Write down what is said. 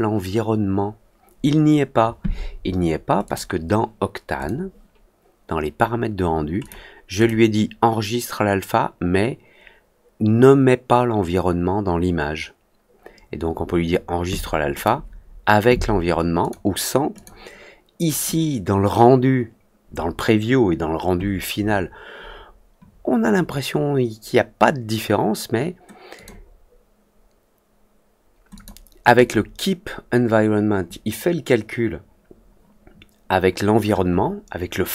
l'environnement. Il n'y est pas. Il n'y est pas parce que dans Octane, dans les paramètres de rendu, je lui ai dit enregistre l'alpha, mais ne mets pas l'environnement dans l'image. Et donc on peut lui dire enregistre l'alpha avec l'environnement ou sans. Ici, dans le rendu, dans le preview et dans le rendu final, on a l'impression qu'il n'y a pas de différence, mais avec le keep environment, il fait le calcul avec l'environnement, avec le